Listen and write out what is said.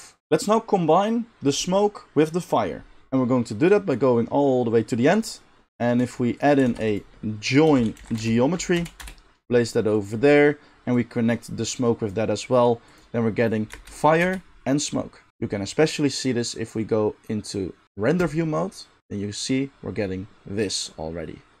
Let's now combine the smoke with the fire. And we're going to do that by going all the way to the end. And if we add in a join geometry, place that over there, and we connect the smoke with that as well, then we're getting fire and smoke. You can especially see this if we go into render view mode, and you see we're getting this already.